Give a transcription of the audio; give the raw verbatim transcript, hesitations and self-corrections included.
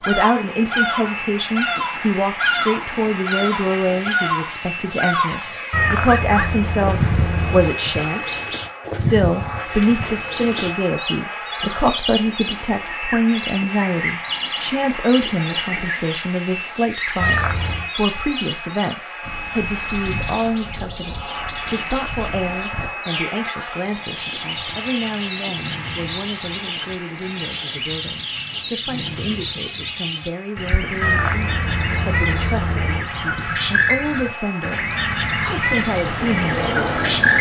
Without an instant's hesitation, he walked straight toward the very doorway he was expected to enter. The clerk asked himself, was it chance? Still, beneath this cynical gaiety, the cock thought he could detect poignant anxiety. Chance owed him the compensation of this slight triumph, for previous events had deceived all his calculations. His thoughtful air and the anxious glances he cast every now and then towards one of the little grated windows of the building sufficed to indicate that some very rare bird had been entrusted to his keeping. An old offender. I think I had seen him before.